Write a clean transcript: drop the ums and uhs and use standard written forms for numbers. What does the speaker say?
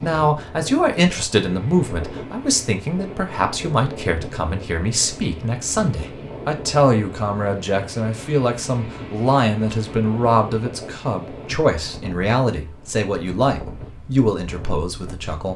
Now, as you are interested in the movement, I was thinking that perhaps you might care to come and hear me speak next Sunday. I tell you, Comrade Jackson, I feel like some lion that has been robbed of its cub. Choice, in reality. Say what you like. You will interpose with a chuckle.